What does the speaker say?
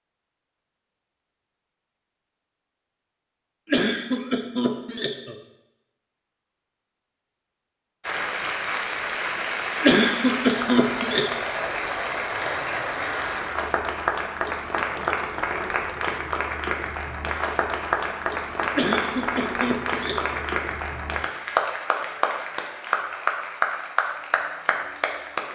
(no speech)